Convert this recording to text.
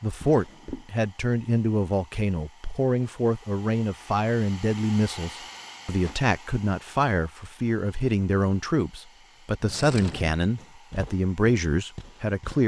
The fort had turned into a volcano, pouring forth a rain of fire and deadly missiles. The attack could not fire for fear of hitting their own troops, but the Southern cannon at the embrasures had a clear